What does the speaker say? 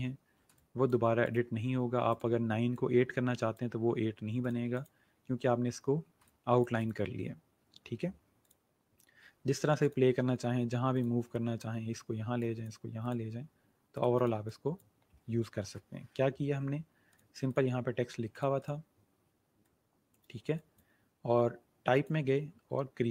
है वो दोबारा एडिट नहीं होगा। आप अगर 9 को 8 करना चाहते हैं तो वो 8 नहीं बनेगा क्योंकि आपने इसको आउटलाइन कर लिया। ठीक है, जिस तरह से प्ले करना चाहें, जहाँ भी मूव करना चाहें, इसको यहाँ ले जाएं, इसको यहाँ ले जाएं, तो ओवरऑल आप इसको यूज़ कर सकते हैं। क्या किया हमने, सिंपल यहाँ पे टेक्स्ट लिखा हुआ था, ठीक है, और टाइप में गए और